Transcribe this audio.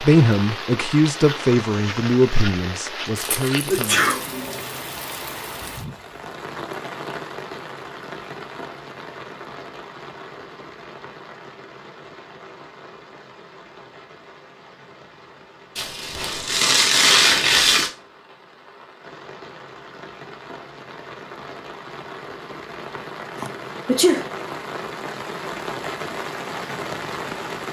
Bayham, accused of favoring the new opinions, was carried from... Achoo!